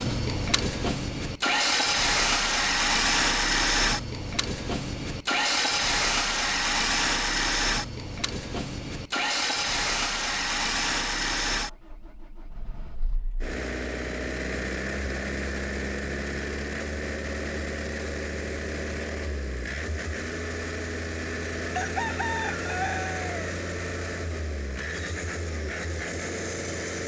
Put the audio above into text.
(no speech)